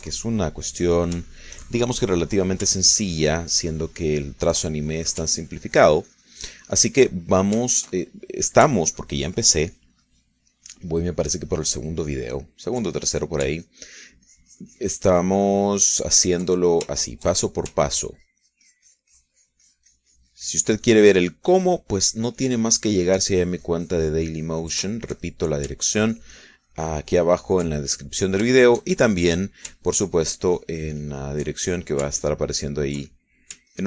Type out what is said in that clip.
que es una cuestión, digamos que relativamente sencilla, siendo que el trazo anime es tan simplificado. Así que estamos, porque ya empecé, voy me parece que por el segundo video, segundo o tercero por ahí, estamos haciéndolo así, paso por paso. Si usted quiere ver el cómo, pues no tiene más que llegarse a mi cuenta de Dailymotion. Repito la dirección aquí abajo en la descripción del video y también, por supuesto, en la dirección que va a estar apareciendo ahí